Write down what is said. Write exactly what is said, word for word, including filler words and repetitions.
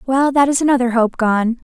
Well, that is another hope gone.